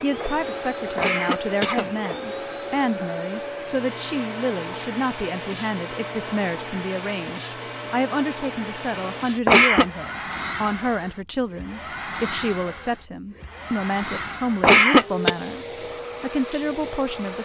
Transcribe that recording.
He is private secretary now to their head man, and Mary, so that she, Lily, should not be empty-handed if this marriage can be arranged, I have undertaken to settle 100 a year on her and her children, if she will accept him, in a romantic, homely, useful manner. A considerable portion of the